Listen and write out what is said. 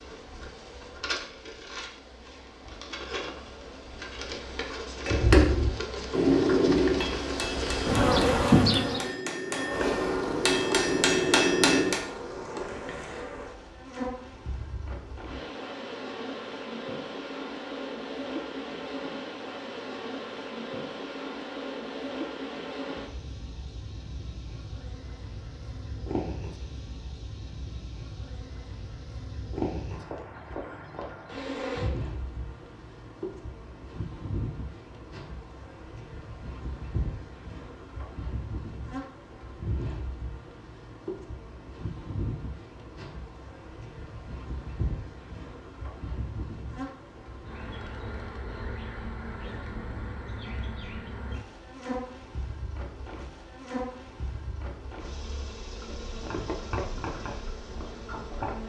(no speech)